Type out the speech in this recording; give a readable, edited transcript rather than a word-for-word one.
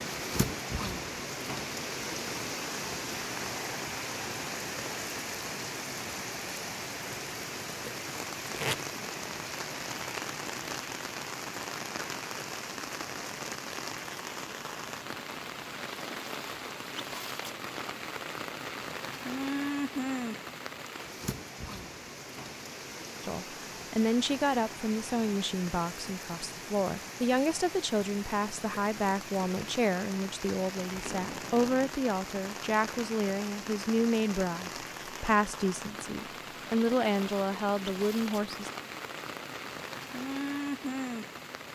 And then she got up from the sewing machine box and crossed the floor. The youngest of the children passed the high-back walnut chair in which the old lady sat. Over at the altar, Jack was leering at his new-made bride, past decency, and little Angela held the wooden horse's